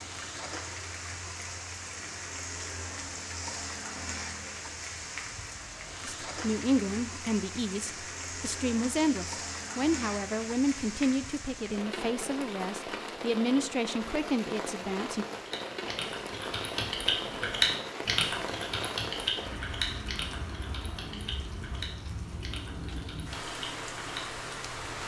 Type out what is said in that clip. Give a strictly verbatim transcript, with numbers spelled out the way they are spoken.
New England and the East, the stream was endless. When, however, women continued to picket in the face of arrest, the administration quickened its advance.